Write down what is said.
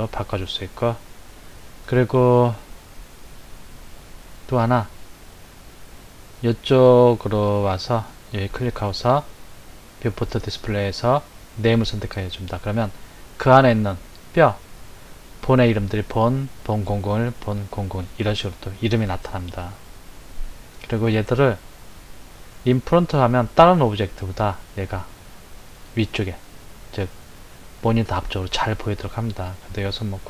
바꿔줄 수 있고, 그리고 또 하나 이쪽으로 와서 여기 클릭하고서 뷰포트 디스플레이에서 네임을 선택해 줍니다. 그러면 그 안에 있는 뼈, 본의 이름들이 본 001, 본 00 이런 식으로 또 이름이 나타납니다. 그리고 얘들을 인프론트 하면 다른 오브젝트보다 얘가 위쪽에, 즉 모니터 앞쪽으로 잘 보이도록 합니다. 근데 여기서 뭐